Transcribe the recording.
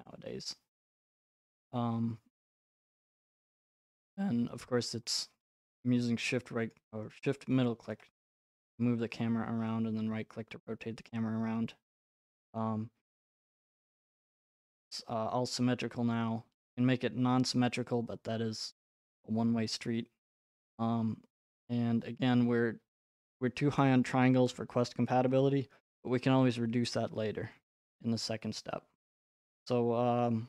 nowadays. And of course I'm using shift right or shift middle click to move the camera around, and then right click to rotate the camera around. It's all symmetrical now. You can make it non-symmetrical, but that is a one-way street. And again, we're too high on triangles for Quest compatibility, but we can always reduce that later in the second step. So